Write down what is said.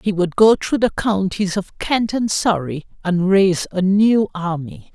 He would go through the counties of Kent and Surrey and raise a new army.